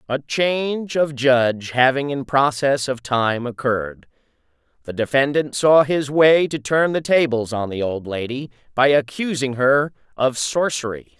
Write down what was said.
A change of judge having in process of time occurred. The defendant saw his way to turn the tables on the old lady by accusing her of sorcery.